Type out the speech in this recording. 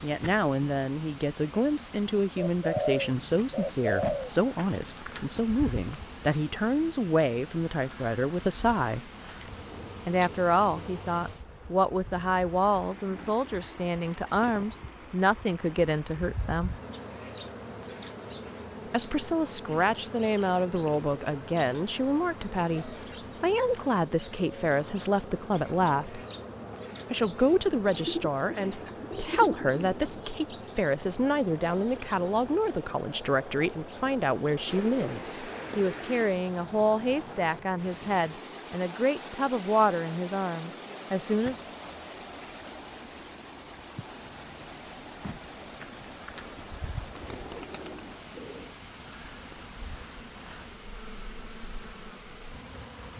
Yet now and then he gets a glimpse into a human vexation so sincere, so honest, and so moving, that he turns away from the typewriter with a sigh. And after all, he thought, what with the high walls and the soldiers standing to arms, nothing could get in to hurt them. As Priscilla scratched the name out of the rollbook again, she remarked to Patty, "I am glad this Kate Ferris has left the club at last. I shall go to the registrar and tell her that this Kate Ferris is neither down in the catalog nor the college directory and find out where she lives." He was carrying a whole haystack on his head and a great tub of water in his arms. As soon as